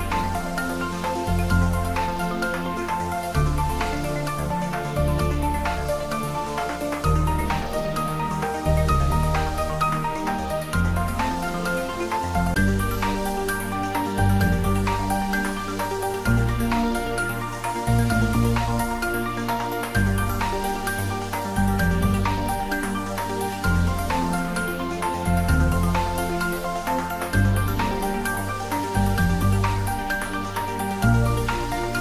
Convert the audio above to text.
(no speech)